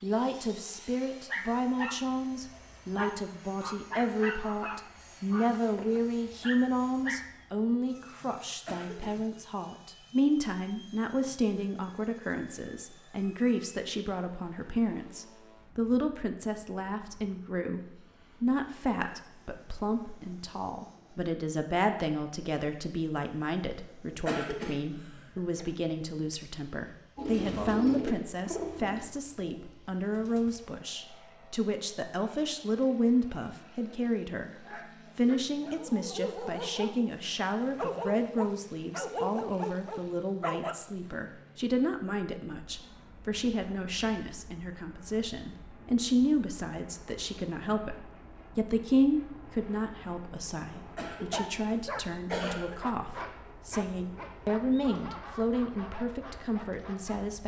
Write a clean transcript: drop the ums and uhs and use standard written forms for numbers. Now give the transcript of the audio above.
Light of spirit by my charms, light of body every part, never weary human arms, only crush thy parent's heart. Meantime, notwithstanding awkward occurrences, and griefs that she brought upon her parents, the little princess laughed and grew, not fat, but plump and tall. "But it is a bad thing altogether to be light-minded," retorted the queen, who was beginning to lose her temper. They had found the princess fast asleep under a rose bush, to which the elfish little wind puff had carried her, finishing its mischief by shaking a shower of red rose leaves all over the little white sleeper. She did not mind it much, for she had no shyness in her composition, and she knew besides that she could not help it. Yet the king could not help a sigh, which he tried to turn into a cough, saying, "There remained, floating in perfect comfort and satisfaction,